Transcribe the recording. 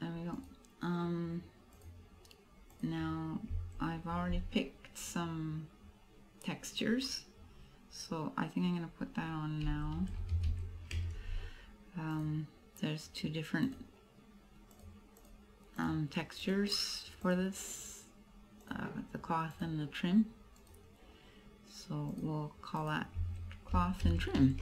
There we go. Now I've already picked some textures, so I think I'm going to put that on now. There's two different textures for this, the cloth and the trim, so we'll call that cloth and trim.